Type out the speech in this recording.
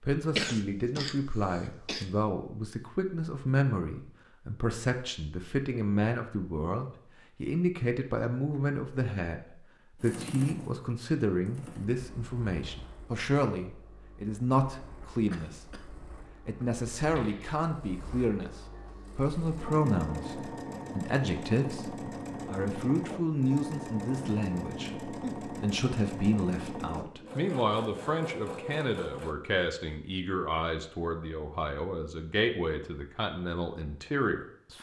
Prince Vasili did not reply, though with the quickness of memory and perception befitting a man of the world, he indicated by a movement of the head that he was considering this information. For surely it is not cleanness. It necessarily can't be clearness. Personal pronouns and adjectives are a fruitful nuisance in this language and should have been left out. Meanwhile, the French of Canada were casting eager eyes toward the Ohio as a gateway to the continental interior.